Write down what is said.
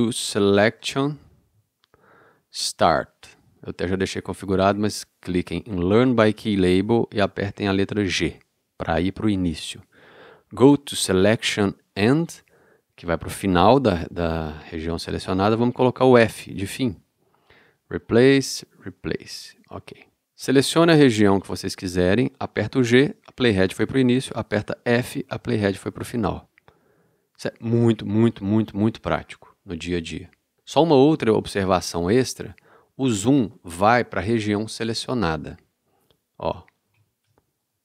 Selection, Start. Eu até já deixei configurado, mas cliquem em Learn by Key Label e apertem a letra G para ir para o início. Go to Selection End, que vai para o final da região selecionada. Vamos colocar o F de fim. Replace, Replace. Ok. Selecione a região que vocês quiserem, aperta o G, a playhead foi para o início, aperta F, a playhead foi para o final. Isso é muito prático no dia a dia. Só uma outra observação extra, o zoom vai para a região selecionada. Ó,